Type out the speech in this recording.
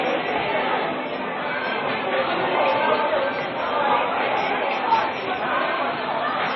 (no speech)